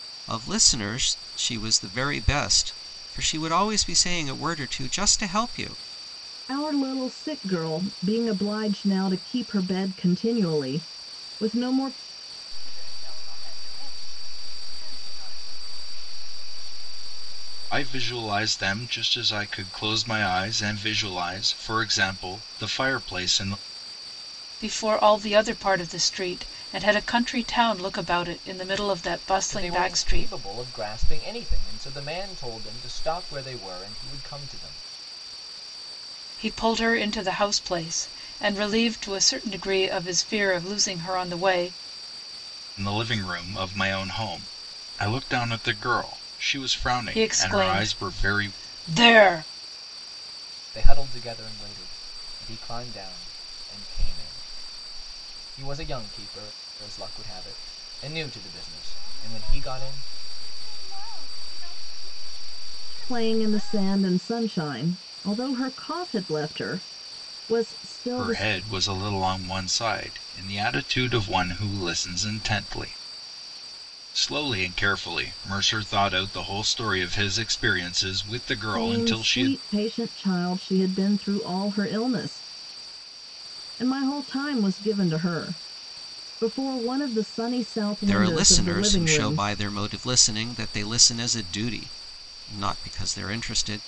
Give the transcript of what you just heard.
Of listeners she was the very best, for she would always be saying a word or two just to help you. Our little sick girl, being obliged now to keep her bed continually, was no more I visualized them just as I could close my eyes and visualize, for example, the fireplace in the before all the other part of the street, and had a country town look about it in the middle of that bustling back street. They were incapable of grasping anything, and so the man told them to stop where they were and he would come to them. He pulled her into the house place, and relieved to a certain degree of his fear of losing her on the way. In the living room of my own home, I looked down at the girl. She was frowning, he exclaimed, and her eyes were very... There! They huddled together and waited, and he climbed down and came in. He was a young keeper, as luck would have it, and new to the business, and when he got in... Playing in the sand and sunshine, although her cough had left her, was still... Her head was a little on one side, in the attitude of one who listens intently. Slowly and carefully, Mercer thought out the whole story of his experiences with the girl until she had... Sweet, patient child she had been through all her illness. And my whole time was given to her. Before one of the sunny south windows there are listeners who show by their mode of listening that they listen as a duty, not because they're interested.